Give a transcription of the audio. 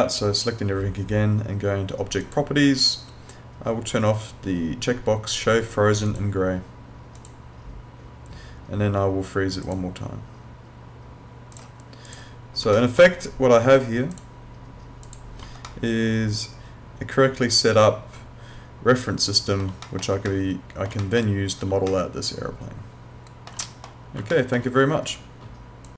So selecting everything again and going to Object Properties, I will turn off the checkbox Show Frozen and Grey. And then I will freeze it one more time. So in effect, what I have here is a correctly set up reference system, which I can then use to model out this aeroplane. Okay, thank you very much.